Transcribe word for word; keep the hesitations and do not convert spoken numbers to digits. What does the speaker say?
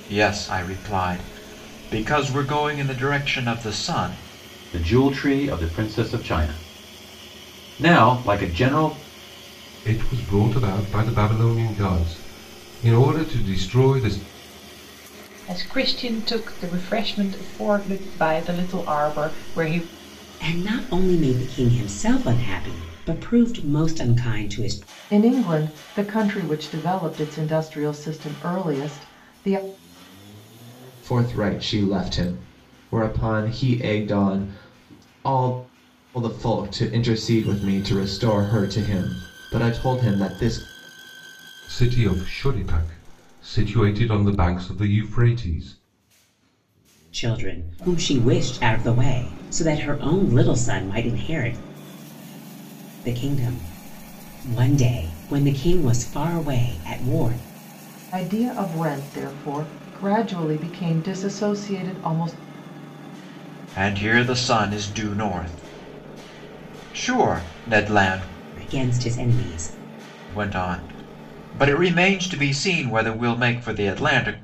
"Yes," I replied, "because we're going in the direction of the sun." The jewel tree of the Princess of China. Now, like a general... It was brought about by the Babylonian gods in order to destroy this... As Christian took the refreshment afforded by the little arbor where he... And not only made the king himself unhappy, but proved most unkind to his... In England, the country which developed its industrial system earliest, the... Forthright she left him, whereupon he egged on all, all the folk to intercede with me to restore her to him. But I told him that this city of Shodipak, situated on the banks of the Euphrates, children whom she wished out of the way, so that her own little son might inherit the kingdom. One day, when the king was far away at war, the idea of rent, therefore, gradually became disassociated almost. And here the sun is due north. Sure, Ned Land, against his enemies, went on, but it remains to be seen whether we'll make for the Atlantic